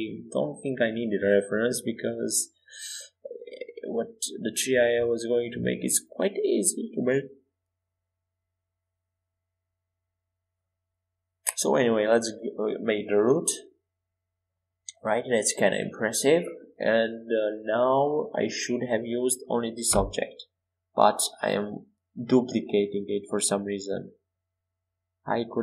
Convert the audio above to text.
don't think I needed a reference because what the tree I was going to make is quite easy to make. So anyway, let's make the root. Right, that's kind of impressive. And now I should have used only this object, but I am duplicating it for some reason. I could